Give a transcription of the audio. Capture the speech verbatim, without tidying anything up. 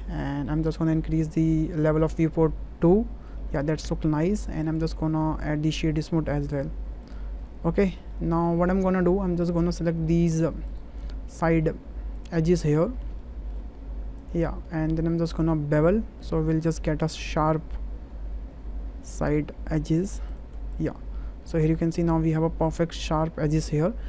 and I'm just gonna increase the level of viewport too. Yeah, that's look nice, and I'm just gonna add the shade smooth as well. Okay, now what I'm gonna do, I'm just gonna select these uh, side edges here. Yeah, and then I'm just gonna bevel, so we'll just get a sharp side edges. Yeah, so here you can see now we have a perfect sharp edges here.